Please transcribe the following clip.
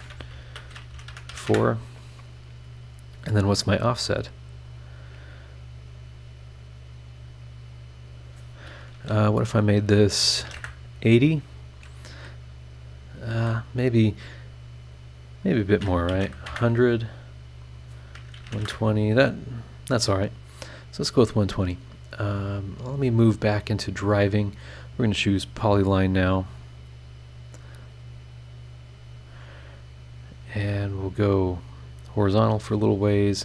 4. And then what's my offset? What if I made this 80? Maybe a bit more, right? 100, 120. That's all right. So let's go with 120. Let me move back into driving. We're going to choose polyline now. And we'll go horizontal for a little ways.